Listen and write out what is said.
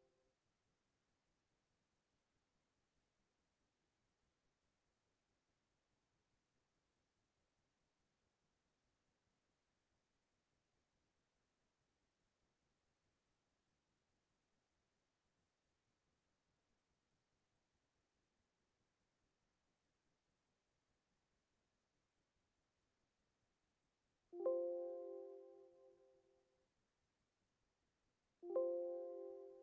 (no speech)